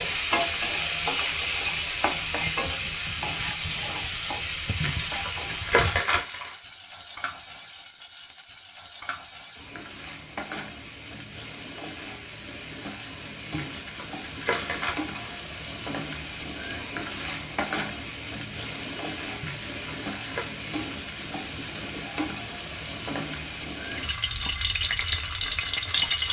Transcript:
(no speech)